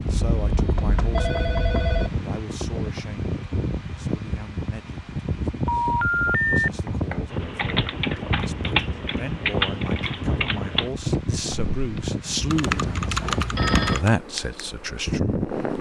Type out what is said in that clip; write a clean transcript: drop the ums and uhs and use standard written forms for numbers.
So I took my horse with me, and I was sore ashamed. So the young medley, this is the cause of this battle. Then, or I might recover my horse, this Sir Bruce slew him. That, said Sir Tristram,